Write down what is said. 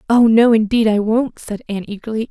"Oh, no, indeed I won't," said Anne eagerly.